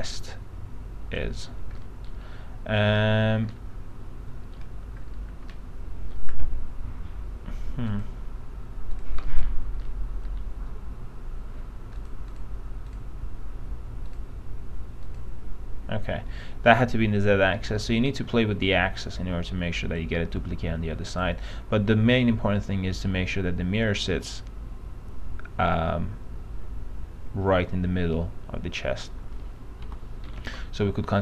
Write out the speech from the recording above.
is. Okay, that had to be in the z-axis, so you need to play with the axis in order to make sure that you get a duplicate on the other side. But the main important thing is to make sure that the mirror sits right in the middle of the chest. So we could